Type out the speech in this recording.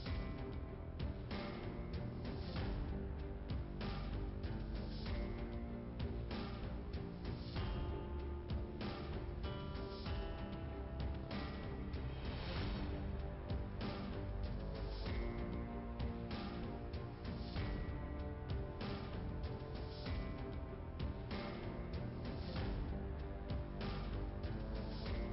(no speech)